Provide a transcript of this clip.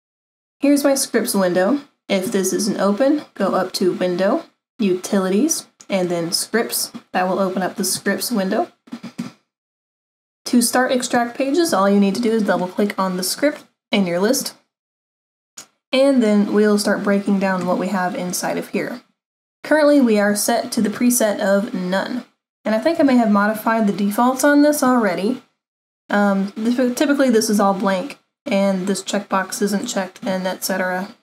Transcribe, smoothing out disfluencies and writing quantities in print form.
Here's my scripts window. If this isn't open, go up to Window, Utilities, and then Scripts. That will open up the Scripts window. To start Extract Pages, all you need to do is double-click on the script in your list, and then we'll start breaking down what we have inside of here. Currently, we are set to the preset of None, and I think I may have modified the defaults on this already. Typically, this is all blank, and this checkbox isn't checked, and etc.